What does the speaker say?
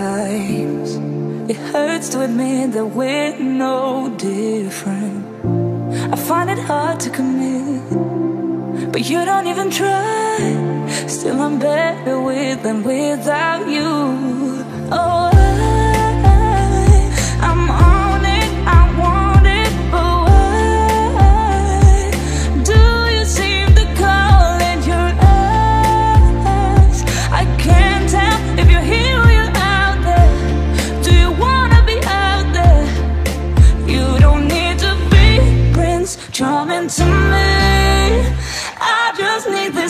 It hurts to admit that we're no different. I find it hard to commit, but you don't even try. Still I'm better with than without you. Oh, I'm on it, I want it, but why do you seem to call in your eyes? I can't tell if you're here or you're out there. Do you wanna be out there? You don't need to be Prince Charming to me. I just need this